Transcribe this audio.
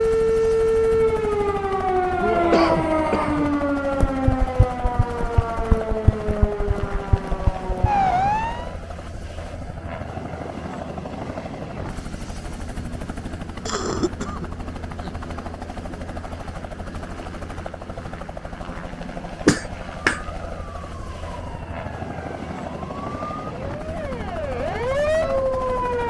(no speech)